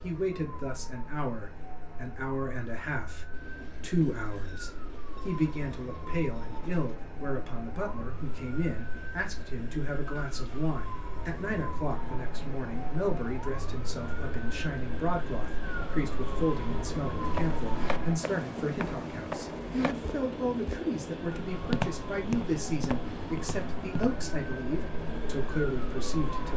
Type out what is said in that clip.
He waited thus an hour and a half, 2 hours. He began to look pale and ill, whereupon the butler, who came in, asked him to have a glass of wine. At 9 o'clock the next morning Melbury dressed himself up in shining broadcloth, creased with folding and smelling of camphor, and started for Hintock House. "You have felled all the trees that were to be purchased by you this season, except the oaks, I believe," so clearly perceived to